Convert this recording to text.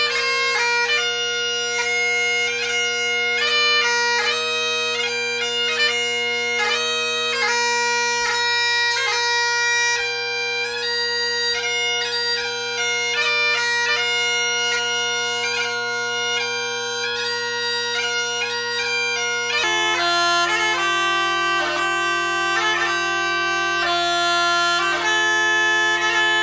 (no speech)